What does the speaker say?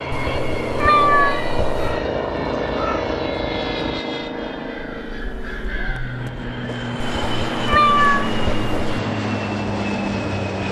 (no speech)